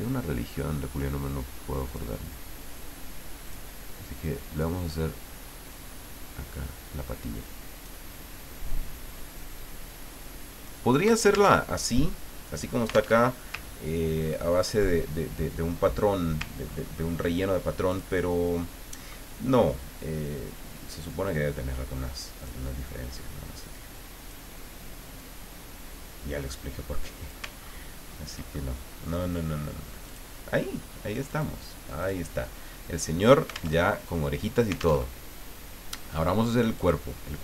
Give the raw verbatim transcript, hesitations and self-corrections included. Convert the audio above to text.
Hay una religión de cuyo nombre no puedo acordarme. Así que le vamos a hacer acá la patilla. Podría hacerla así, así como está acá, eh, a base de, de, de, de un patrón, de, de, de un relleno de patrón, pero no, eh, se supone que debe tener algunas, algunas diferencias, ¿no? Así que ya le expliqué por qué. Así que no, no, no, no, no. Ahí, ahí estamos, ahí está. El señor ya con orejitas y todo. Ahora vamos a hacer el cuerpo. El